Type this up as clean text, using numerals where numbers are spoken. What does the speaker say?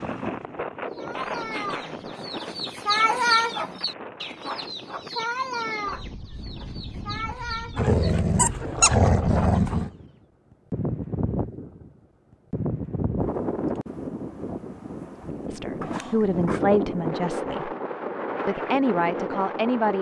Who would have enslaved him unjustly, with any right to call anybody